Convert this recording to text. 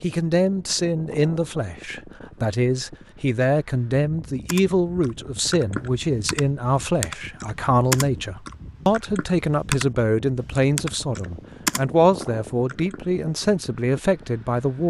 He condemned sin in the flesh, that is, he there condemned the evil root of sin which is in our flesh, our carnal nature. Lot had taken up his abode in the plains of Sodom, and was therefore deeply and sensibly affected by the war